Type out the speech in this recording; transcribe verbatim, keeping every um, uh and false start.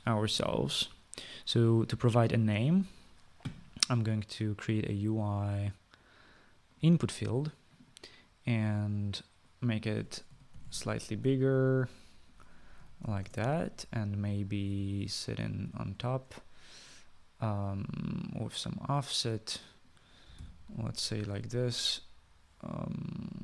ourselves. So to provide a name, I'm going to create a U I input field and make it slightly bigger like that, and maybe sitting on top um, with some offset, let's say like this. Um,